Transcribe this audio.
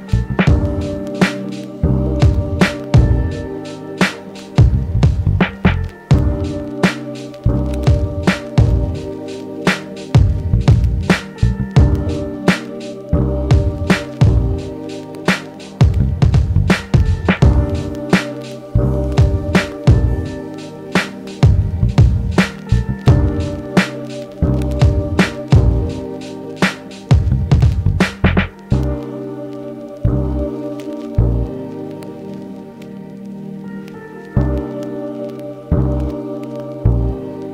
(no speech)